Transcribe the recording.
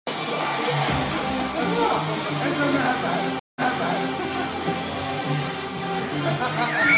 (no speech)